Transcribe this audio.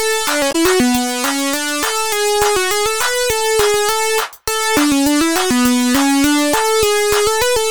(no speech)